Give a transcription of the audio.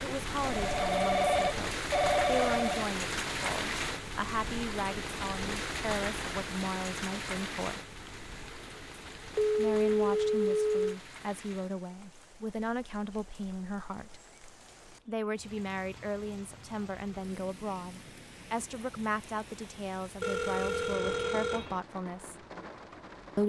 It was holiday time among the Sleepers. They were enjoying it. A happy, ragged colony, careless of what tomorrow's might bring forth. Marion watched him wistfully as he rode away, with an unaccountable pain in her heart. They were to be married early in September and then go abroad. Esterbrook mapped out the details of their bridal tour with careful thoughtfulness.